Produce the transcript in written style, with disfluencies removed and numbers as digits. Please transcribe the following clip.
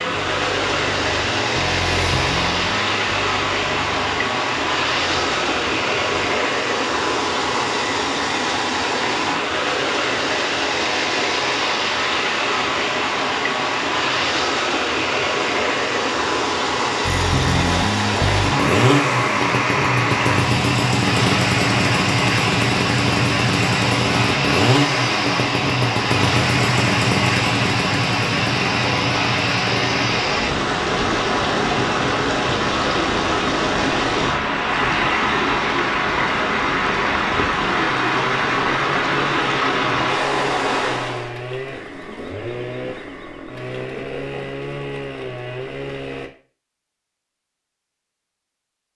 (no speech)